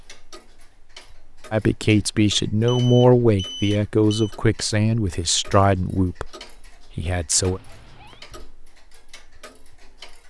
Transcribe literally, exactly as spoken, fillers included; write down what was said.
Rabbit Catesby should no more wake the echoes of quicksand with his strident whoop. He had so